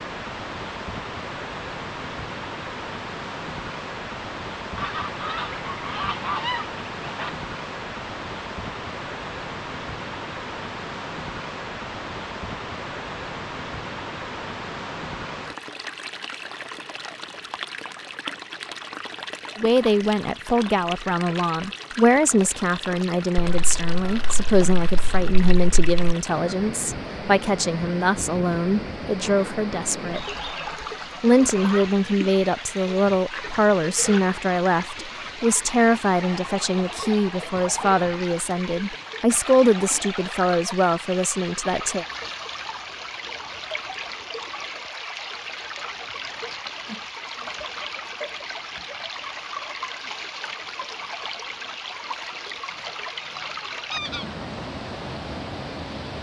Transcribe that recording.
Away they went at full gallop round the lawn. "Where is Miss Catherine?" I demanded sternly, supposing I could frighten him into giving intelligence. By catching him thus alone, it drove her desperate. Linton, who had been conveyed up to the little parlor soon after I left, was terrified into fetching the key before his father reascended. I scolded the stupid fellows well for listening to that tale.